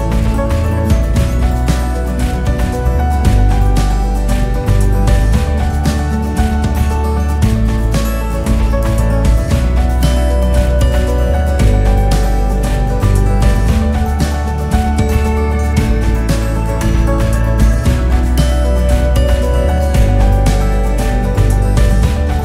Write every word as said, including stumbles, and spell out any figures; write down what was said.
(no speech)